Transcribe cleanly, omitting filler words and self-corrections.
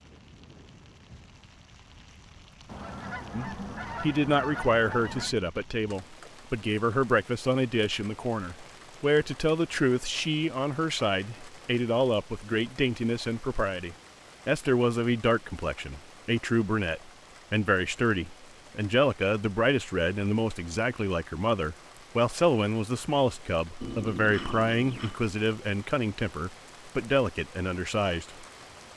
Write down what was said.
He did not require her to sit up at table, but gave her her breakfast on a dish in the corner, where, to tell the truth, she, on her side, ate it all up with great daintiness and propriety. Esther was of a dark complexion, a true brunette, and very sturdy. Angelica, the brightest red and the most exactly like her mother, while Selwyn was the smallest cub, of a very prying, inquisitive, and cunning temper, but delicate and undersized.